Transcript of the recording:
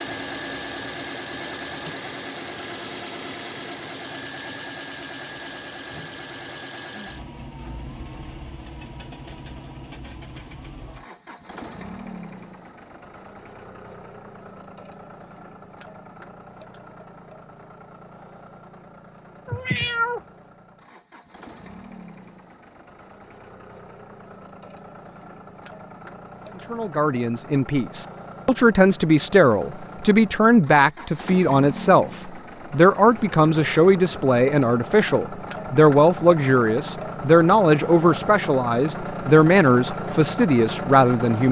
Eternal guardians in peace. Culture tends to be sterile, to be turned back to feed on itself. Their art becomes a showy display and artificial, their wealth luxurious, their knowledge over-specialized, their manners fastidious rather than human.